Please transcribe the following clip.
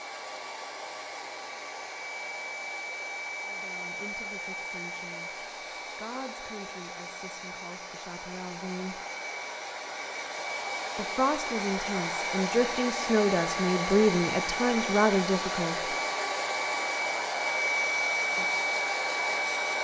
Down into the 6th century, God's country, as Sisson calls the Chaparral zone. The frost was intense, and drifting snow dust made breathing at times rather difficult.